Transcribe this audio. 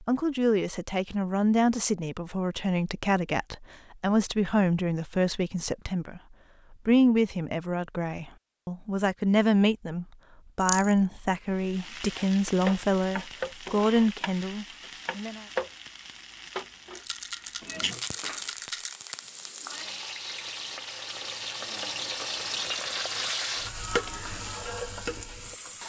Uncle Julius had taken a run down to Sydney before returning to Caddagat, and was to be home during the first week in September, bringing with him Everard Grey. Was I could never meet them, Byron, Thackeray, Dickens, Longfellow, Gordon, Kendall, and then